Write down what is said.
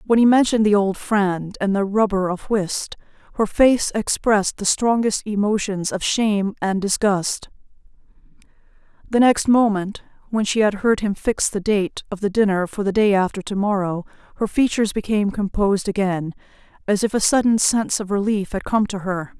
When he mentioned the old friend and the rubber of whist, her face expressed the strongest emotions of shame and disgust. The next moment, when she had heard him fix the date of the dinner for the day after tomorrow, her features became composed again, as if a sudden sense of relief had come to her.